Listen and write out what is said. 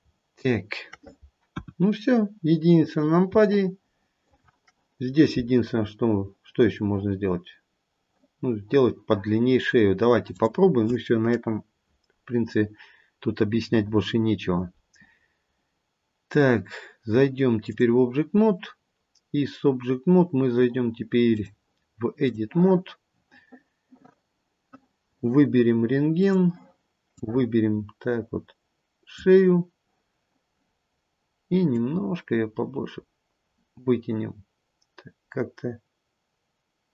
Так. Ну все. Единственное на нампаде. Здесь единственное, что еще можно сделать. Ну, сделать подлиннее шею. Давайте попробуем. Ну все, на этом, в принципе, тут объяснять больше нечего. Так, зайдем теперь в Object Mode. И с Object Mode мы зайдем теперь в Edit Mode. Выберем рентген. Выберем так вот шею. И немножко ее побольше вытянем. Как-то